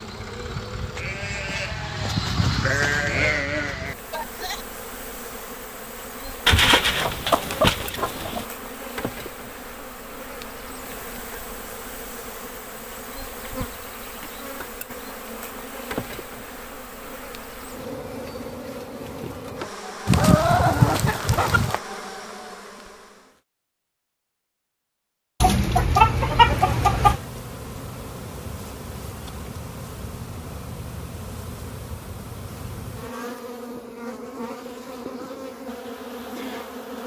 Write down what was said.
(no speech)